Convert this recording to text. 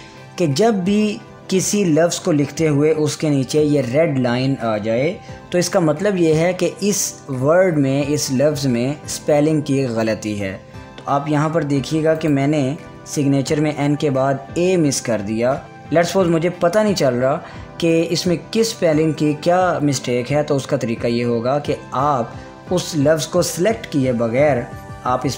कि जब भी किसी लफ्ज़ को लिखते हुए उसके नीचे ये रेड लाइन आ जाए तो इसका मतलब ये है कि इस वर्ड में, इस लफ्ज़ में स्पेलिंग की गलती है। तो आप यहाँ पर देखिएगा कि मैंने सिग्नेचर में एन के बाद ए मिस कर दिया। लेट्स सपोज मुझे पता नहीं चल रहा कि इसमें किस स्पेलिंग की क्या मिस्टेक है, तो उसका तरीका ये होगा कि आप उस लफ्ज़ को सिलेक्ट किए बगैर आप इस